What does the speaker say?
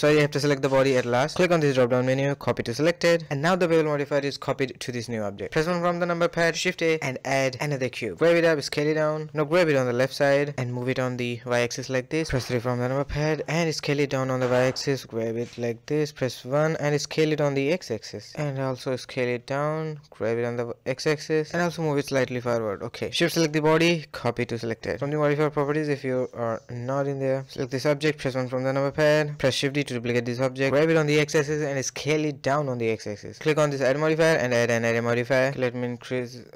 So you have to select the body at last, click on this drop down menu, copy to selected, and now the bevel modifier is copied to this new object. Press 1 from the number pad, shift A, and add another cube. Grab it up, scale it down. Now grab it on the left side and move it on the y-axis like this. Press 3 from the number pad and scale it down on the y-axis. Grab it like this. Press 1 and scale it on the x-axis, and also scale it down. Grab it on the x-axis and also move it slightly forward. Okay, shift select the body, copy to selected. From the modifier properties, if you are not in there, select this object. Press 1 from the number pad, press shift D to duplicate this object. Grab it on the x-axis and scale it down on the x-axis. Click on this add modifier and add an array modifier. Let me increase